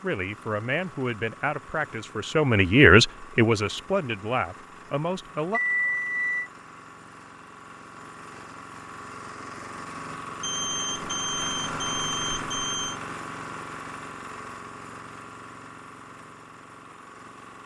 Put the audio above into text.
Really, for a man who had been out of practice for so many years, it was a splendid laugh, a most